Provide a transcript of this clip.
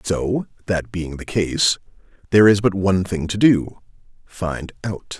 So, that being the case, there is but one thing to do: find out.